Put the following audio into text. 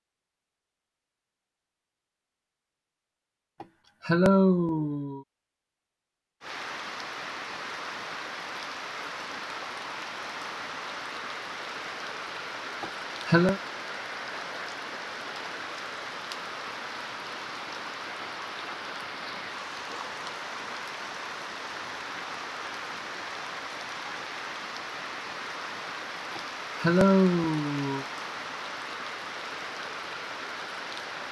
Hello. Hello. Hello.